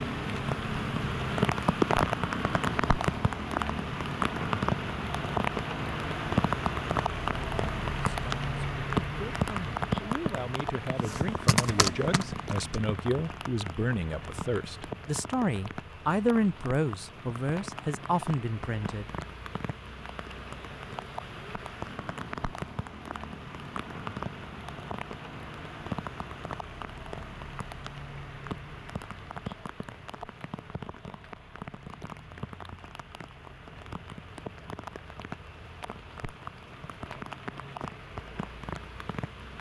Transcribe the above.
To have a drink from one of your jugs, asked Pinocchio, who was burning up with thirst. The story, either in prose or verse, has often been printed.